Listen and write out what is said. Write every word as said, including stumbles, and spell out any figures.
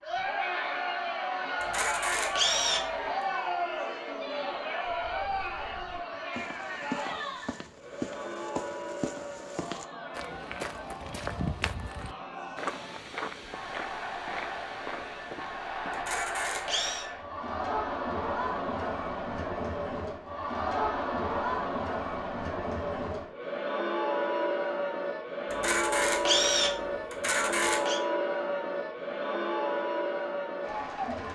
(no speech)